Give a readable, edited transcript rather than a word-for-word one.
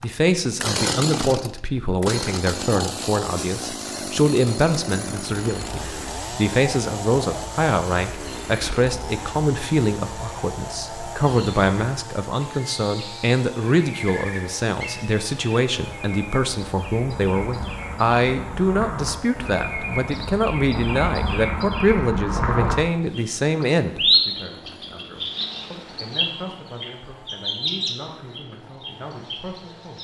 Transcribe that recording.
The faces of the unimportant people awaiting their turn for an audience showed embarrassment and servility. The faces of those of higher rank expressed a common feeling of awkwardness. Covered by a mask of unconcern and ridicule of themselves, their situation, and the person for whom they were waiting. I do not dispute that, but it cannot be denied that court privileges have attained the same end, returned Andrew. And then trusted by the emperor, and I need not consume myself without his personal